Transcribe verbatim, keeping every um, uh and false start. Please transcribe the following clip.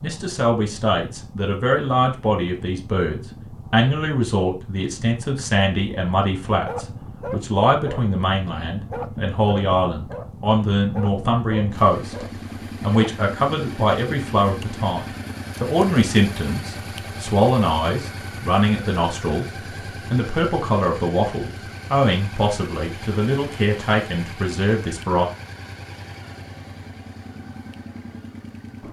Mister Selby states that a very large body of these birds annually resort to the extensive sandy and muddy flats which lie between the mainland and Holy Island on the Northumbrian coast, and which are covered by every flow of the time. The ordinary symptoms, swollen eyes, running at the nostrils, and the purple colour of the wattle, owing possibly to the little care taken to preserve this variety.